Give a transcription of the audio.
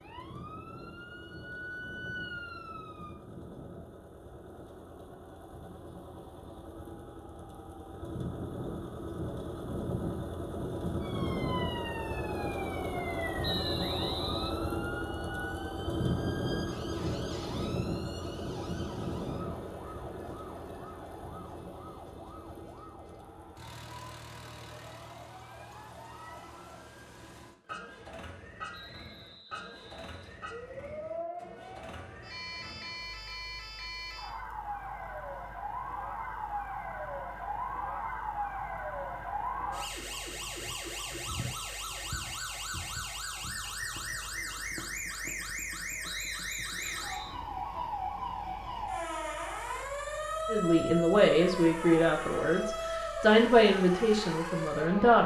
In the way, as we agreed afterwards, dined by invitation with the mother and daughter.